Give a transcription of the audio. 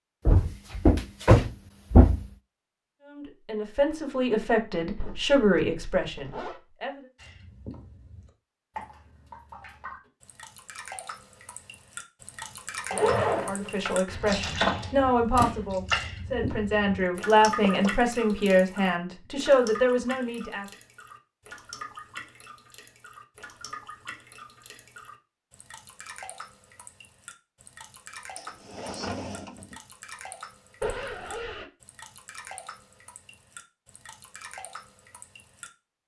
An offensively affected, sugary expression. Artificial expression. No, impossible, said Prince Andrew, laughing and pressing Pierre's hand to show that there was no need to ask.